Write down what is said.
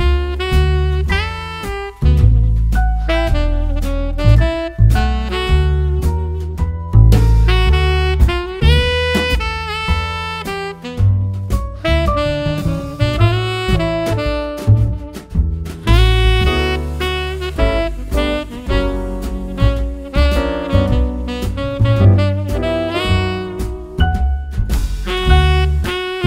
(no speech)